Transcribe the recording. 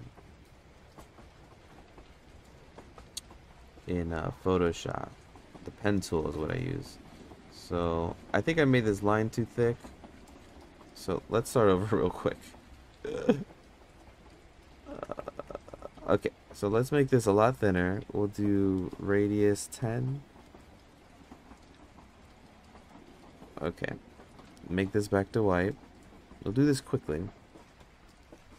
in Photoshop. The pen tool is what I use. So I think I made this line too thick. So let's start over real quick. Okay, so let's make this a lot thinner. We'll do radius 10. Okay, make this back to white. We'll do this quickly.